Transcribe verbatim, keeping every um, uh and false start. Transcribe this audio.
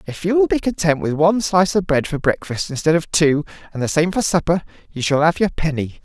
If you will be content with one slice of bread for breakfast instead of two, and the same for supper, you shall have your penny.